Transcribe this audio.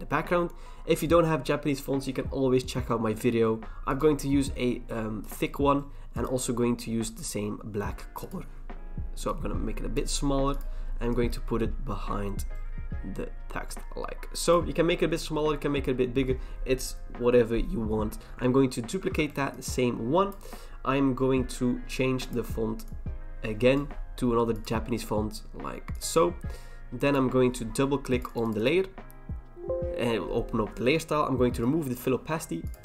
the background. If you don't have Japanese fonts, you can always check out my video. I'm going to use a thick one and also going to use the same black color. So I'm going to make it a bit smaller. I'm going to put it behind the text like so. You can make it a bit smaller, you can make it a bit bigger, it's whatever you want. I'm going to duplicate that same one. I'm going to change the font again to another Japanese font like so. Then I'm going to double click on the layer and open up the layer style. I'm going to remove the fill opacity,